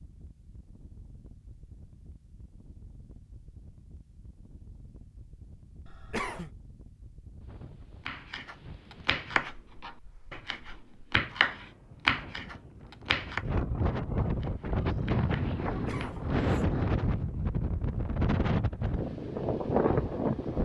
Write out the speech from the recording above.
(no speech)